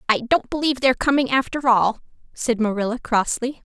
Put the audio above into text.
"I don't believe they're coming after all," said Marilla crossly.